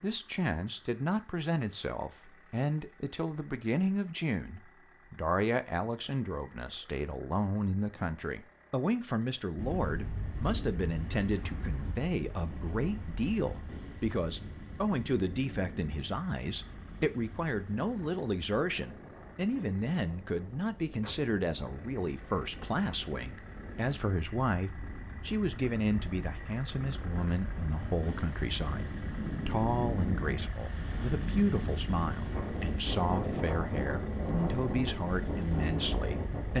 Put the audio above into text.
This chance did not present itself, and until the beginning of June, Darya Alexandrovna stayed alone in the country. A wink from Mr. Lord must have been intended to convey a great deal, because, owing to the defect in his eyes, it required no little exertion, and even then could not be considered as a really first-class wink. As for his wife, she was given in to be the handsomest woman in the whole countryside, tall and graceful, with a beautiful smile, and soft fair hair. Toby's heart immensely,